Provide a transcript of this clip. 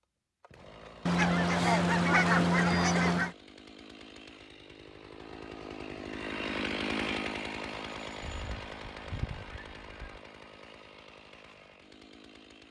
(no speech)